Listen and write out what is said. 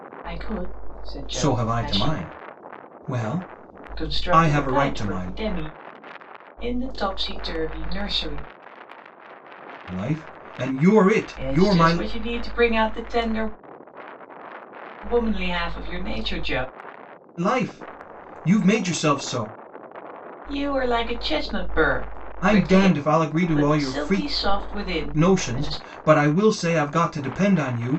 I could, said Joe. So have I to mine. Well, I have a right to mine. Emmy in the topsy-turvy nursery. Life? And you're it. You're my... what you need to bring out the tender, womanly half of your nature, Joe. Life. You've made yourself so. You are like a chestnut burr. I'm damned if I'll agree to all your freak soft within notions, but I will say I've got to depend on you